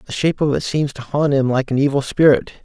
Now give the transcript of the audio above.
The shape of it seems to haunt him like an evil spirit.